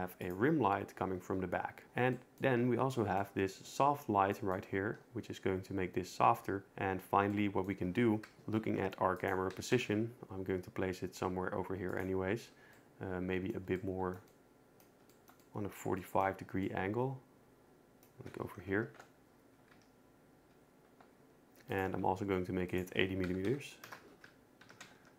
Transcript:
have a rim light coming from the back. And then we also have this soft light right here, which is going to make this softer. And finally, what we can do, looking at our camera position, I'm going to place it somewhere over here anyways, maybe a bit more on a 45-degree angle, like over here. And I'm also going to make it 80 millimeters.